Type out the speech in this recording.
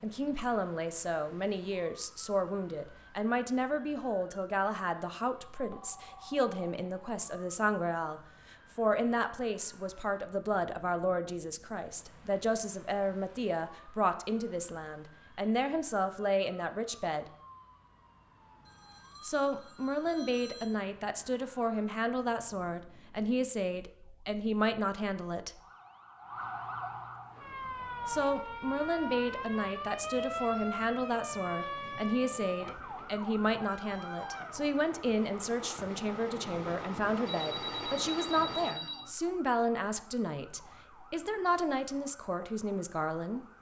And King Pellam lay so many years, sore wounded, and might never be whole till Galahad the haut prince healed him in the quest of the Sangreal. For in that place was part of the blood of our Lord Jesus Christ, that Joseph of Arimathea brought into this land, and there himself lay in that rich bed. So Merlin bade a knight that stood afore him handle that sword, and he essayed, and he might not handle it. So Merlin bade a knight that stood afore him handle that sword, and he essayed, and he might not handle it. So he went in and searched from chamber to chamber, and found her bed, but she was not there. Soon Balin asked a knight, "Is there not a knight in this court whose name is Garlon?"